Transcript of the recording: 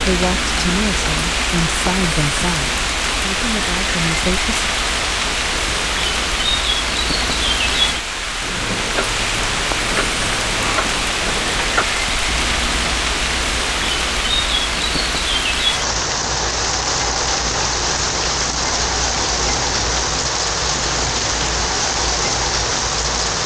They walked timorously and sighed themselves, looking about them as they proceeded.